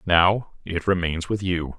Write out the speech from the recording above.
Now, it remains with you.